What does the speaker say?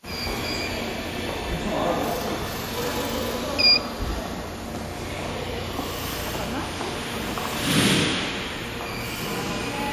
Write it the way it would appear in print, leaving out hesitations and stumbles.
(no speech)